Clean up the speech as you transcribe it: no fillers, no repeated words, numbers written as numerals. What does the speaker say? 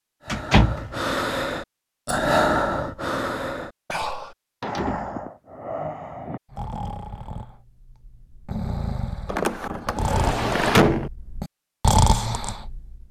(no speech)